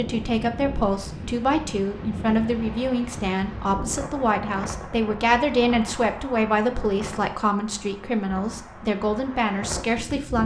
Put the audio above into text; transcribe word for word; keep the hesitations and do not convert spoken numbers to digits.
to take up their posts two by two in front of the reviewing stand opposite the White House, they were gathered in and swept away by the police like common street criminals, their golden banners scarcely flung